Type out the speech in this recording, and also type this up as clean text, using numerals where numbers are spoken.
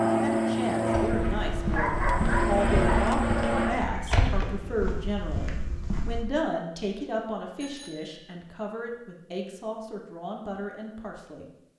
Chance, very nice, although not bass are preferred generally. When done, take it up on a fish dish and cover it with egg sauce or drawn butter and parsley.